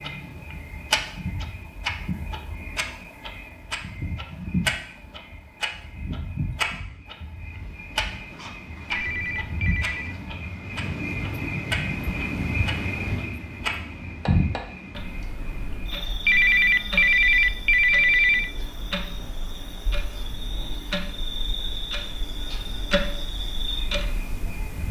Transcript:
(no speech)